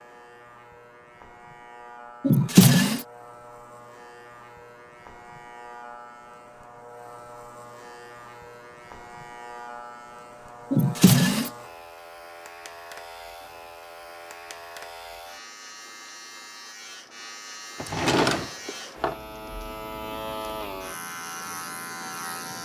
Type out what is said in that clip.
(no speech)